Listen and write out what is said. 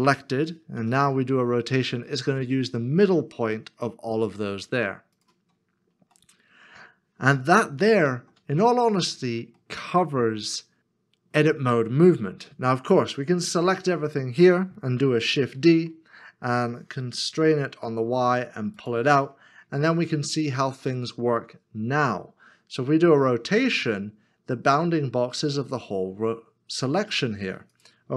selected, and now we do a rotation, it's going to use the middle point of all of those there. And that there, in all honesty, covers edit mode movement. Now, of course, we can select everything here and do a Shift D and constrain it on the Y and pull it out, and then we can see how things work now. So if we do a rotation, the bounding box is of the whole selection here.